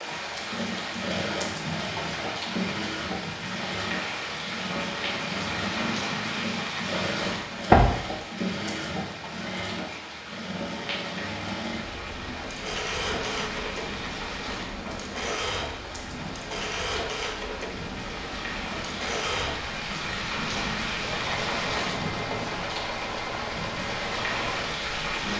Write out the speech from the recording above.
(no speech)